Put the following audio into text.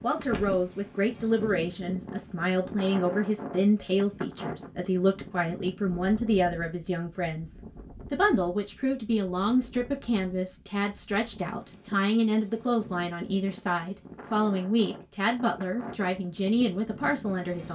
Walter rose with great deliberation, a smile playing over his thin, pale features as he looked quietly from one to the other of his young friends. The bundle, which proved to be a long strip of canvas, Tad stretched out, tying an end of the clothesline on either side. Following week, Tad Butler, driving Jinny and with a parcel under his